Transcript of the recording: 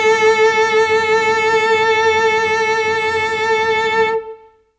(no speech)